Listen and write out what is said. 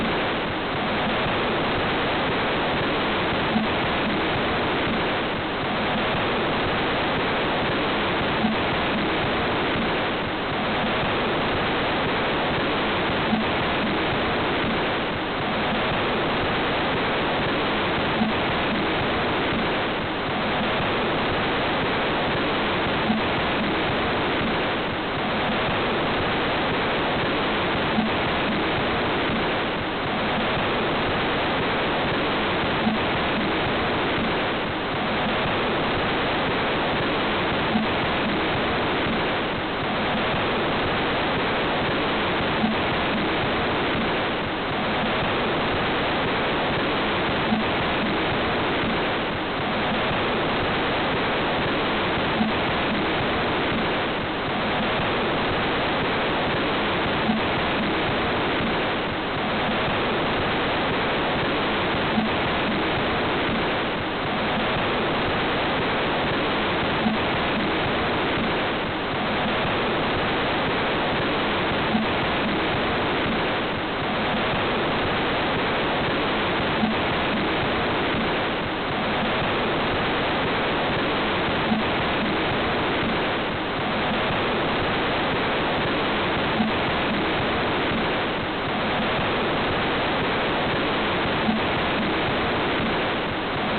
(no speech)